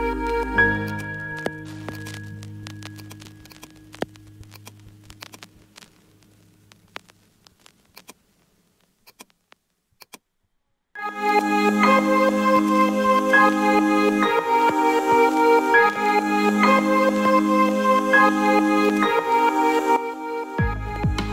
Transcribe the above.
(no speech)